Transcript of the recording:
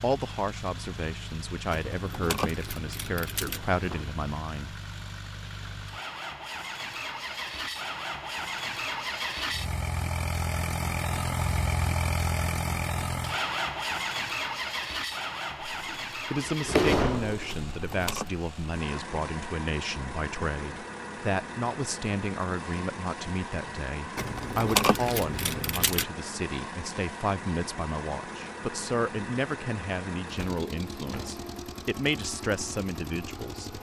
All the harsh observations which I had ever heard made upon his character crowded into my mind. It is a mistaken notion that a vast deal of money is brought into a nation by trade. That, notwithstanding our agreement not to meet that day, I would call on him on my way to the city and stay 5 minutes by my watch. But, sir, it never can have any general influence. It may distress some individuals,